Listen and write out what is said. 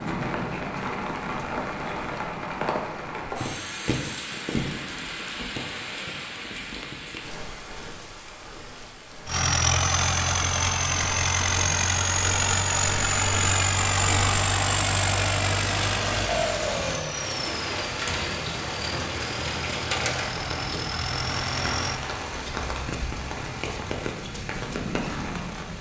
(no speech)